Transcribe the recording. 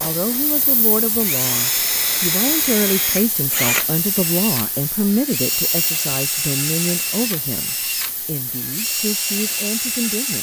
Although he was the Lord of the law, he voluntarily placed himself under the law and permitted it to exercise dominion over him, indeed, to accuse and to condemn him.